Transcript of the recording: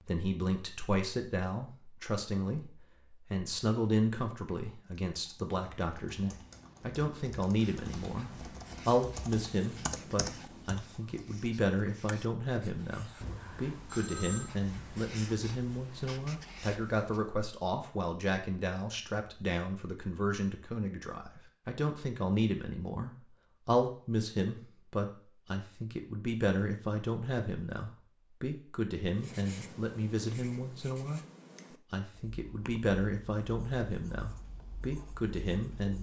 Then he blinked twice at Dal, trustingly, and snuggled in comfortably against the Black Doctor's neck. "I don't think I'll need him anymore. I'll miss him, but I think it would be better if I don't have him now. Be good to him and let me visit him once in a while." Tiger got the request off while Jack and Dal strapped down for the conversion to Koenig Drive. "I don't think I'll need him anymore. I'll miss him, but I think it would be better if I don't have him now. Be good to him and let me visit him once in a while." "I think it would be better if I don't have him now. Be good to him and